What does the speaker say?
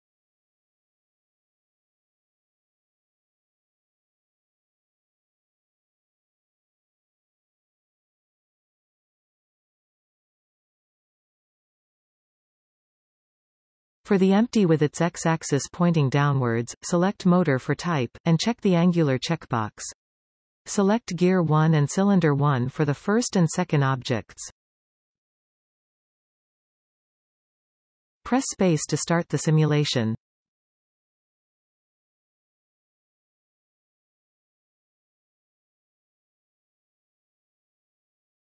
For the empty with its x-axis pointing downwards, select Motor for type, and check the angular checkbox. Select Gear 1 and Cylinder 1 for the first and second objects. Press space to start the simulation.